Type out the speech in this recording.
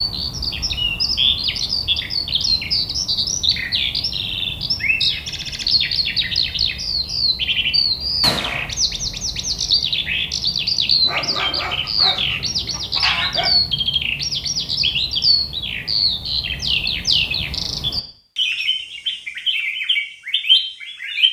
(no speech)